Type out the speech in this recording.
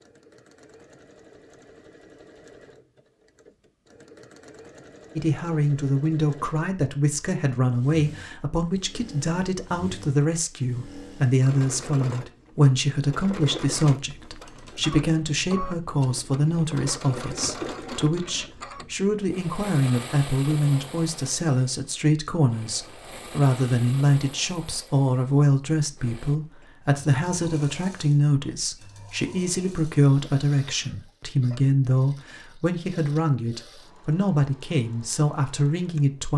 Kitty, hurrying to the window, cried that Whisker had run away, upon which Kit darted out to the rescue, and the others followed. When she had accomplished this object, she began to shape her course for the notary's office, to which, shrewdly inquiring of apple-women and oyster-sellers at street corners, rather than in lighted shops or of well-dressed people, at the hazard of attracting notice, she easily procured a direction. Him again, though, when he had rung it, for nobody came, so after ringing it twice,